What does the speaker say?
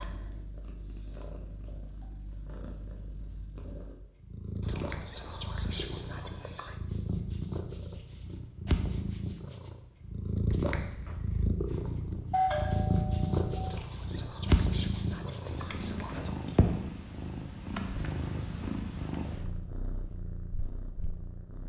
(no speech)